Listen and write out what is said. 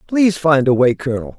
Please find a way, Colonel.